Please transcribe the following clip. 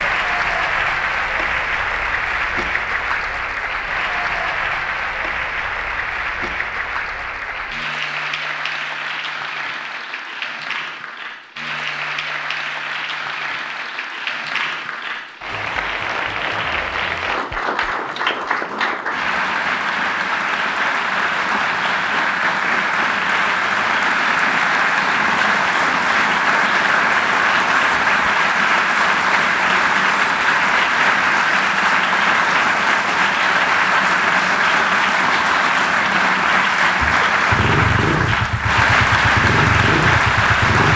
(no speech)